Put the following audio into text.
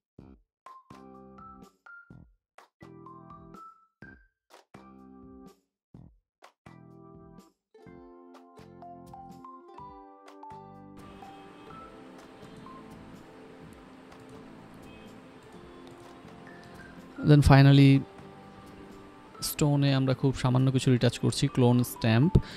Then finally stone আমরা খুব সামান্য কিছু রিটাচ করছি ক্লোন স্ট্যাম্প